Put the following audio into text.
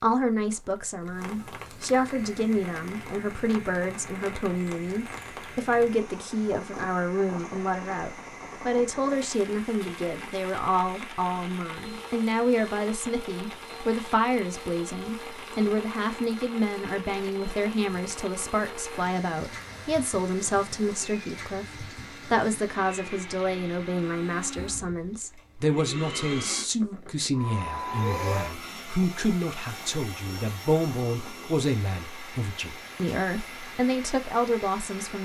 All her nice books are mine. She offered to give me them, and her pretty birds, and her Tony Weenie, if I would get the key of our room and let her out. But I told her she had nothing to give. They were all mine. And now we are by the smithy, where the fire is blazing, and where the half-naked men are banging with their hammers till the sparks fly about. He had sold himself to Mr. Heathcliff. That was the cause of his delay in obeying my master's summons. There was not a sous cuisinière in the world who could not have told you that Bonbon was a man of genius. The earth, and they took elder blossoms from